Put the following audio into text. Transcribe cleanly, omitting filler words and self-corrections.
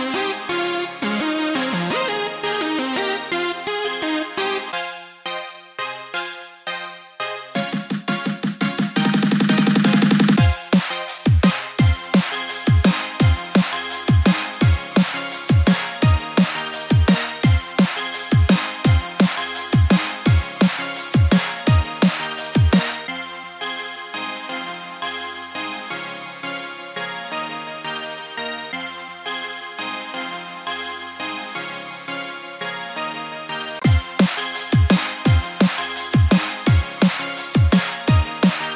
(no speech)